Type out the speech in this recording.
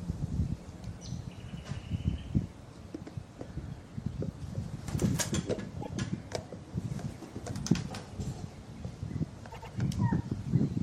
(no speech)